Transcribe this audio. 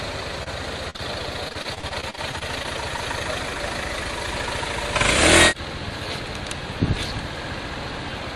(no speech)